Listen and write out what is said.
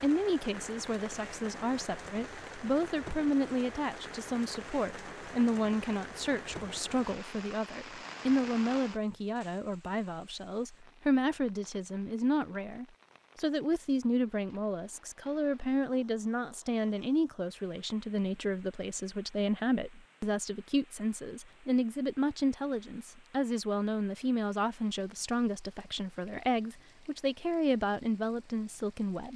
In many cases where the sexes are separate, both are permanently attached to some support, and the one cannot search or struggle for the other. In the Lamellibranchiata, or bivalve shells, hermaphroditism is not rare, so that with these nudibranch mollusks, color apparently does not stand in any close relation to the nature of the places which they inhabit. Possessed of acute senses, and exhibit much intelligence. As is well known, the females often show the strongest affection for their eggs, which they carry about enveloped in a silken web.